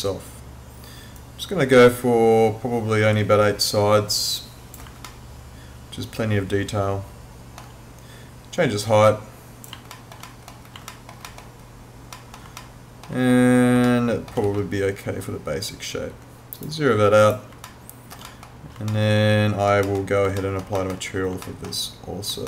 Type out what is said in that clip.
itself. I'm just going to go for probably only about 8 sides, which is plenty of detail. Change its height, and it'll probably be okay for the basic shape. So zero that out, and then I will go ahead and apply the material for this also.